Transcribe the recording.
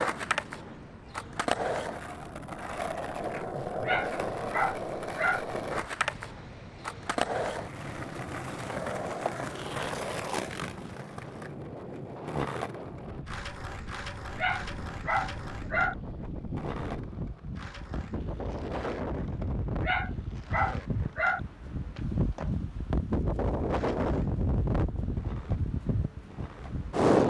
(no speech)